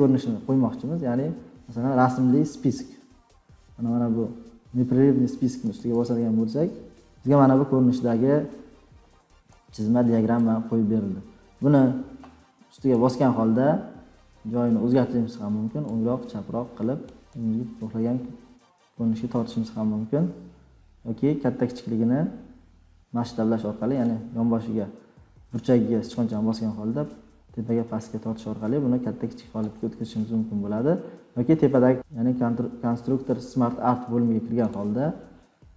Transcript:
ko'rinishini qo'ymoqchimiz, ya'ni masalan rasmli spisk. Mana bu непрерывный spiskni ustiga bosadigan bo'lsak, bizga mana bu ko'rinishdagi chizma diagramma qo'yib berildi. Buni ustiga bosgan holda joyini o'zgartirishimiz ham mumkin, o'ngroq, chaproq qilib, o'zimizga xohlagan ko'rinishga tortishimiz ham mumkin yoki katta kichikligini masshtablash orqali, ya'ni yonboshiga burchagiga sichqonchani bosgan holda tepaga pastga tortish orqali buni katta kichik holatga o'tkazishimiz mumkin bo'ladi yoki tepadagi, ya'ni konstruktor Smart Art bo'limiga kirgan holda